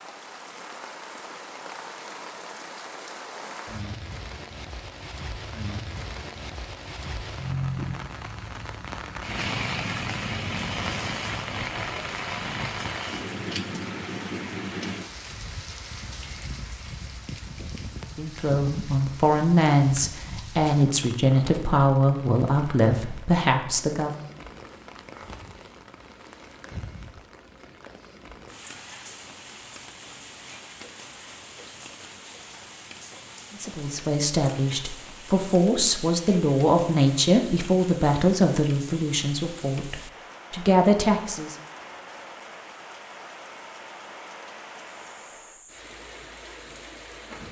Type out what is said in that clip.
Mhm. Mhm. Inflow on foreign lands and its regenerative power will outlive, perhaps, the government. Principles were established, for force was the law of nature before the battles of the revolutions were fought. To gather taxes,